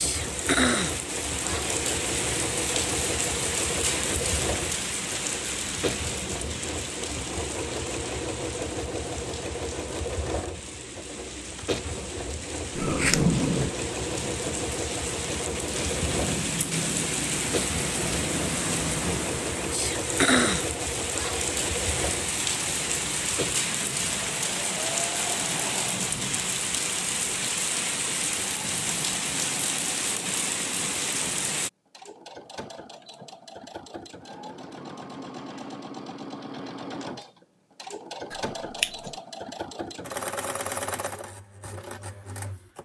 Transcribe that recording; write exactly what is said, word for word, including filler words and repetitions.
(no speech)